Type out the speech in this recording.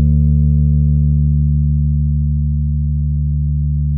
(no speech)